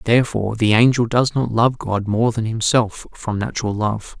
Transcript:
Therefore, the angel does not love God more than himself from natural love.